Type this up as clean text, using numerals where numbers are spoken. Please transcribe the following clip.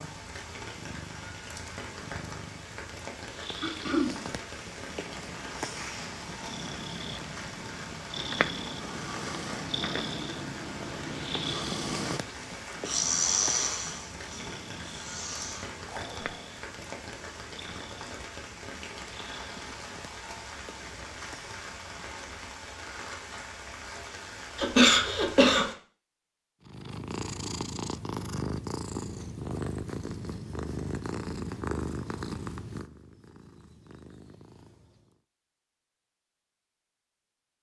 (no speech)